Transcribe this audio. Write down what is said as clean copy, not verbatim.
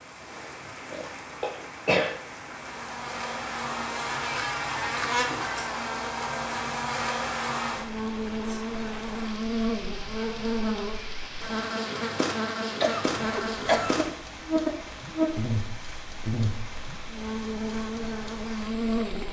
(no speech)